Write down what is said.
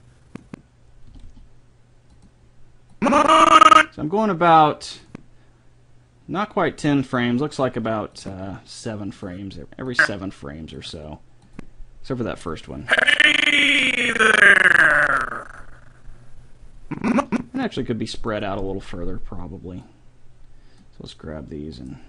So I'm going about not quite 10 frames. Looks like about 7 frames, every 7 frames or so. Except for that first one. Hey there! It actually could be spread out a little further, probably. So let's grab these and